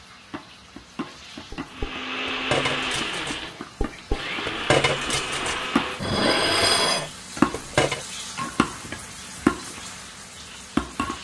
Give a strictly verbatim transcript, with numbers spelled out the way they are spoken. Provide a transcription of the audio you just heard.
(no speech)